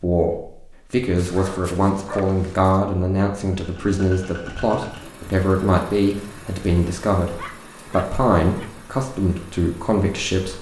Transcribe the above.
war. Vickers was for at once calling the guard and announcing to the prisoners that the plot, whatever it might be, had been discovered. But Pine, accustomed to convict ships,